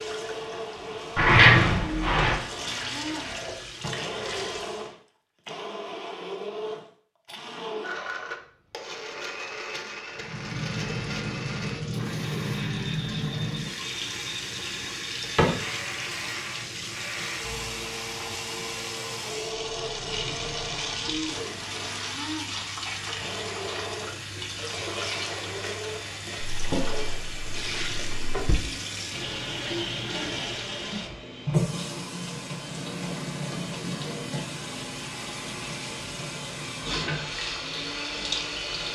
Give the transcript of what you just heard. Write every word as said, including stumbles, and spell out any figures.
(no speech)